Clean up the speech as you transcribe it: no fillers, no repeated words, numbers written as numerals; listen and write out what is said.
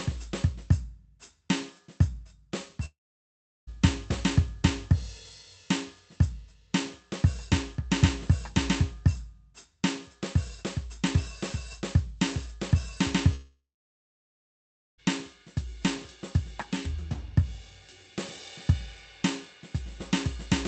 (no speech)